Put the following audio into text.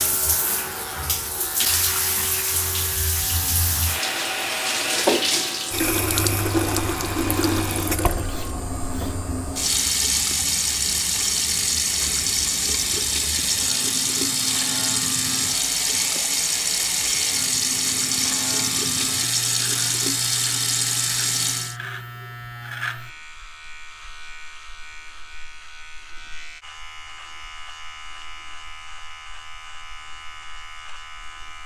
(no speech)